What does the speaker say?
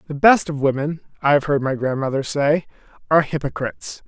The best of women, I've heard my grandmother say, are hypocrites.